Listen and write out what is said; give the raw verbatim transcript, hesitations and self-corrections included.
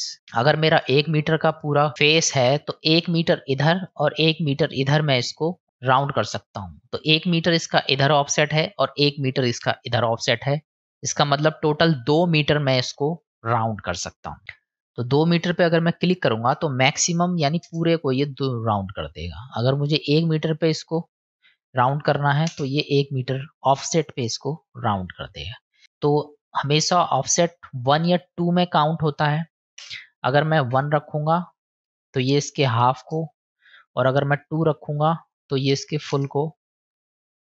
अगर मेरा एक मीटर का पूरा फेस है तो एक मीटर इधर और एक मीटर इधर मैं इसको राउंड कर सकता हूँ। तो एक मीटर इसका इधर ऑफसेट है और एक मीटर इसका इधर ऑफसेट है। इसका मतलब टोटल दो मीटर मैं इसको राउंड कर सकता हूँ। तो दो मीटर पे अगर मैं क्लिक करूंगा तो मैक्सिमम यानी पूरे को ये दो राउंड कर देगा। अगर मुझे एक मीटर पे इसको राउंड करना है तो ये एक मीटर ऑफसेट पे इसको राउंड कर देगा। तो हमेशा ऑफसेट वन या टू में काउंट होता है। अगर मैं वन रखूंगा तो ये इसके हाफ को, और अगर मैं टू रखूंगा तो ये इसके फुल को